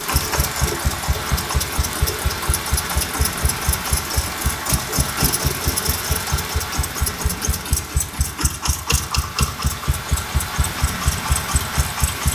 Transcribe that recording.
(no speech)